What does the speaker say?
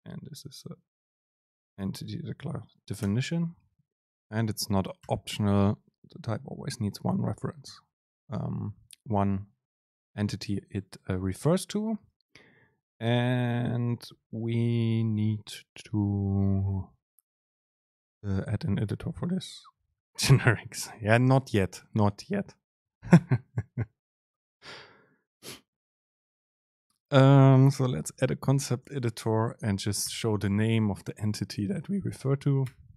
And this is an entity declare definition. And it's not optional. The type always needs one reference, one entity it refers to. And we need to add an editor for this. Generics. Yeah, not yet. Not yet. So let's add a concept editor and just show the name of the entity that we refer to.